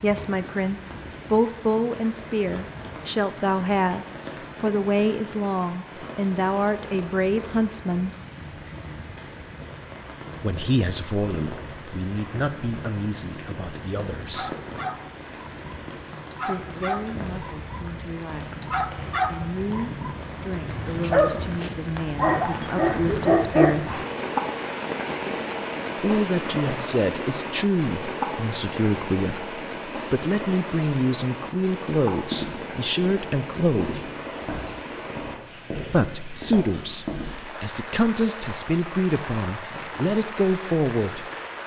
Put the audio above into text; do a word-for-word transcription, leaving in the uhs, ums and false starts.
Yes, my prince, both bow and spear shalt thou have, for the way is long, and thou art a brave huntsman. When he has fallen, we need not be uneasy about the others. His very muscles seemed to relax. A new strength arose to meet the demands of his uplifted spirit. All that you have said is true, answered Euryclea. But let me bring you some clean clothes, a shirt and cloak. But, suitors, as the contest has been agreed upon, let it go forward.